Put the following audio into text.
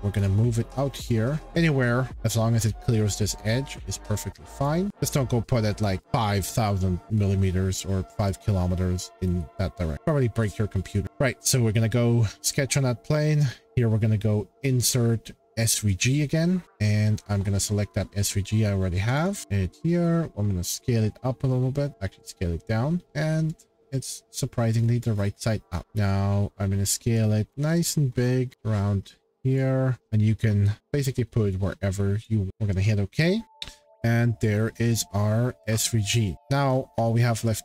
We're gonna move it out here. Anywhere, as long as it clears this edge, is perfectly fine. Just don't go put it like 5,000 millimeters or 5 kilometers in that direction. Probably break your computer. Right, so we're gonna go sketch on that plane. Here we're gonna go insert SVG again, and I'm gonna select that SVG I already have. And here, I'm gonna scale it up a little bit, actually scale it down, and it's surprisingly the right side up. Now I'm gonna scale it nice and big around here, and you can basically put it wherever you want. We're gonna hit OK, and there is our SVG. Now all we have left